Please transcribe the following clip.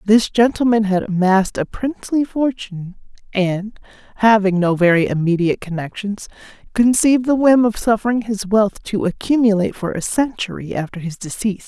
This gentleman had amassed a princely fortune, and, having no very immediate connections, conceived the whim of suffering his wealth to accumulate for a century after his decease.